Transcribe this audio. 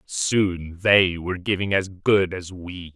Soon they were giving as good as we.